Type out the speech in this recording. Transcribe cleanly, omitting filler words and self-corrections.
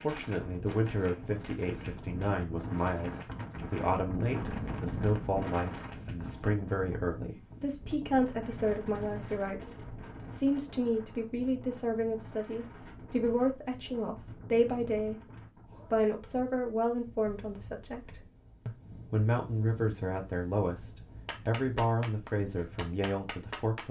Fortunately, the winter of 58-59 was mild, the autumn late, the snowfall light, and the spring very early. This piquant episode of my life, he writes, seems to me to be really deserving of study, to be worth etching off, day by day, by an observer well informed on the subject. When mountain rivers are at their lowest, every bar on the Fraser from Yale to the Forks